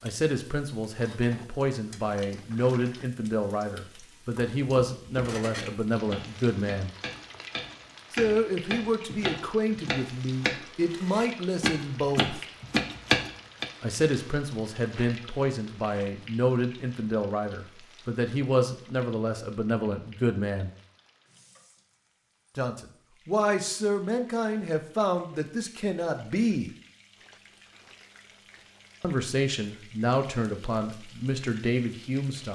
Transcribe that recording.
I said his principles had been poisoned by a noted infidel writer, but that he was nevertheless a benevolent, good man. Sir, if he were to be acquainted with me, it might lessen both. I said his principles had been poisoned by a noted infidel writer, but that he was nevertheless a benevolent, good man. Johnson. Why, sir, mankind have found that this cannot be. Conversation now turned upon Mr. David Hume's